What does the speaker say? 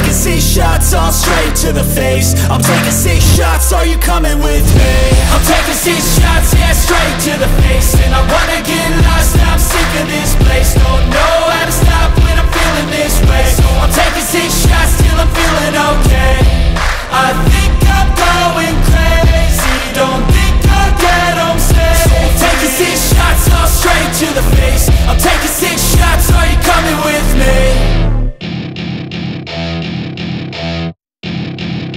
taking 6 shots all straight to the face. I'm taking 6 shots, are you coming with me? I'm taking 6 shots, yeah, straight to the face. And I wanna get lost, I'm sick of this place. Don't know how to stop when I'm feeling this way. So I'm taking 6 shots till I'm feeling okay. I think I'm going crazy, don't think I'll get home safe. So I'm taking 6 shots all straight to the face. I'm taking 6 shots, are you coming with me?